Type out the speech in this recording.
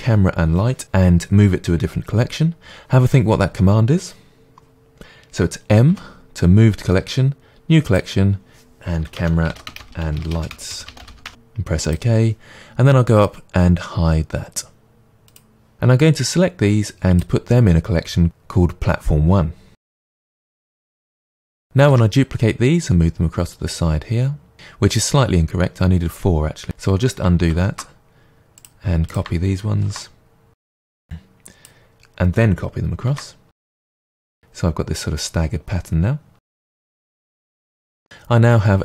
camera and light and move it to a different collection. Have a think what that command is. So it's M to moved collection, new collection, and camera and lights. And press OK, and then I'll go up and hide that. And I'm going to select these and put them in a collection called Platform 1. Now when I duplicate these and move them across to the side here, which is slightly incorrect, I needed 4 actually, so I'll just undo that and copy these ones and then copy them across. So I've got this sort of staggered pattern now. I now have